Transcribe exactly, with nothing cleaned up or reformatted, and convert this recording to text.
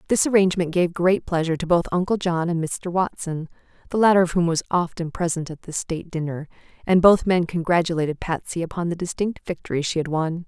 This arrangement gave great pleasure to both Uncle John and Mister Watson, the latter of whom was often present at the state dinner, and both men congratulated Patsy upon the distinct victory she had won.